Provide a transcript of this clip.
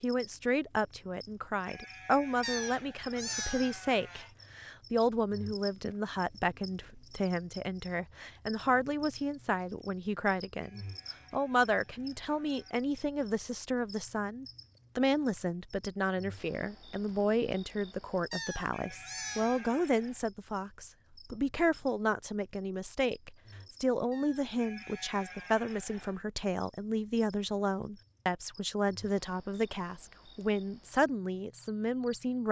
He went straight up to it and cried, "Oh, mother, let me come in for pity's sake." The old woman who lived in the hut beckoned to him to enter, and hardly was he inside when he cried again, "Oh, mother, can you tell me anything of the sister of the sun?" The man listened, but did not interfere, and the boy entered the court of the palace. "Well, go then," said the fox, "but be careful not to make any mistake. Steal only the hen which has the feather missing from her tail, and leave the others alone." Steps which led to the top of the cask, when suddenly some men were seen